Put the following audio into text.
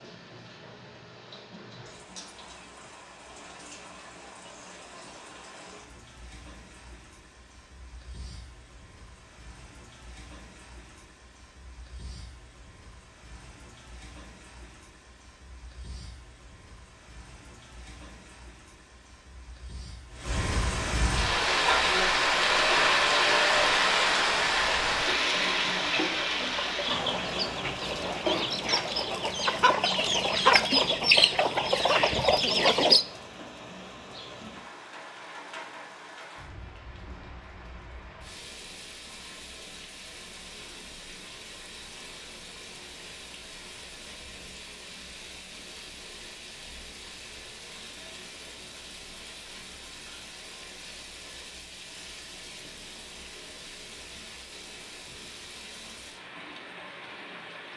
(no speech)